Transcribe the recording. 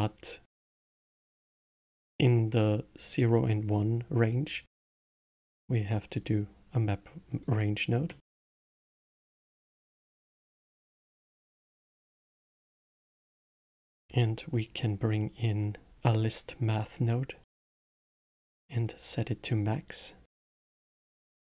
not in the 0 and 1 range, we have to do a map range node. And we can bring in a list math node and set it to max.